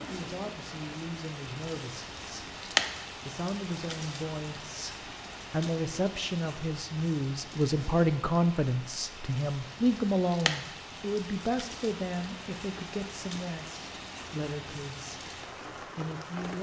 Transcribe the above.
In the darkness, he losing his nervousness. The sound of his own voice and the reception of his news was imparting confidence to him. Leave them alone. It would be best for them if they could get some rest. Letter case. And if you